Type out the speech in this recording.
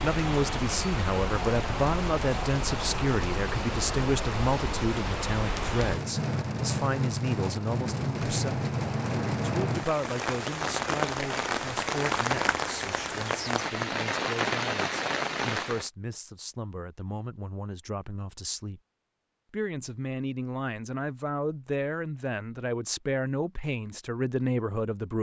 Nothing was to be seen, however, but at the bottom of that dense obscurity there could be distinguished a multitude of metallic threads, as fine as needles and almost imperceptible, which moved about like those indescribable phosphoric networks which one sees beneath one's closed eyelids in the first mists of slumber at the moment when one is dropping off to sleep. Experience of man-eating lions, and I vowed there and then that I would spare no pains to rid the neighborhood of the brute.